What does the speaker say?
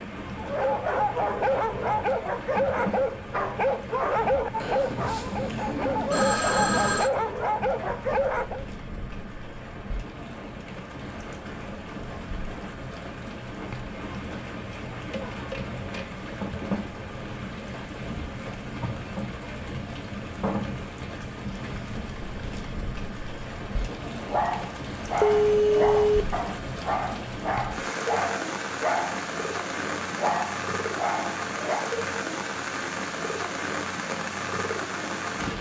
(no speech)